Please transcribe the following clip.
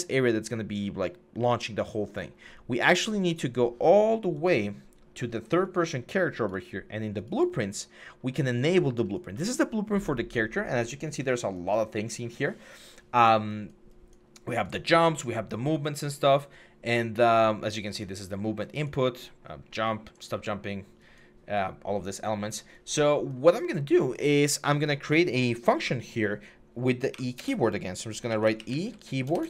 area that's going to be like launching the whole thing. We actually need to go all the way to the third person character over here, and in the blueprints we can enable the blueprint. This is the blueprint for the character, and as you can see, there's a lot of things in here. We have the jumps, we have the movements and stuff, and as you can see, this is the movement input, jump, stop jumping, all of these elements. So what I'm gonna do is I'm gonna create a function here with the E keyboard again. So I'm just gonna write E keyboard,